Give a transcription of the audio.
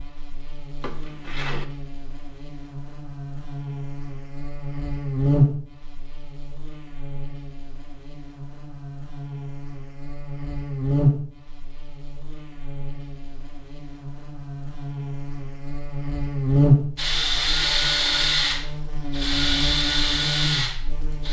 (no speech)